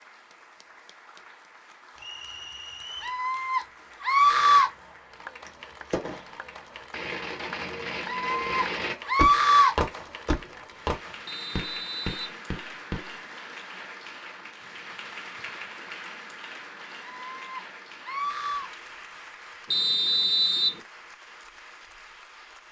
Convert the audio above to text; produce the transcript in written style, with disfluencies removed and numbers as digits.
(no speech)